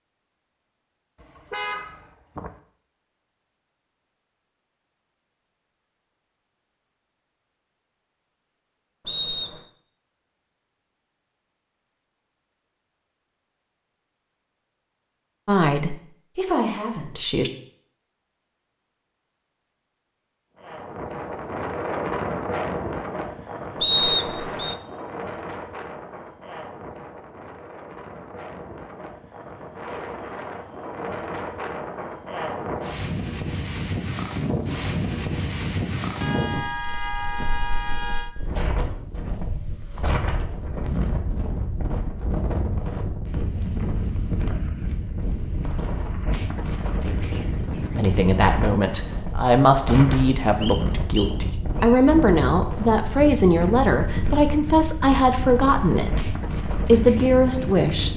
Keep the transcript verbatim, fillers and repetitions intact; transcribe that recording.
If I haven't, she anything at that moment. I must indeed have looked guilty. I remember now that phrase in your letter, but I confess I had forgotten it. Is the dearest wish